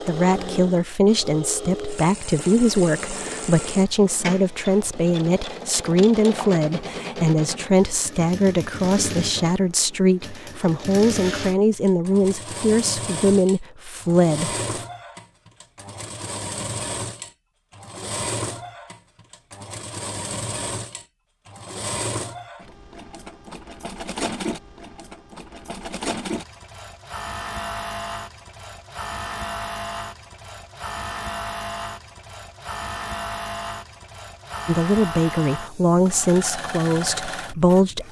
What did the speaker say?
The rat killer finished and stepped back to view his work, but catching sight of Trent's bayonet, screamed and fled, and as Trent staggered across the shattered street, from holes and crannies in the ruins, fierce women fled. The little bakery, long since closed, bulged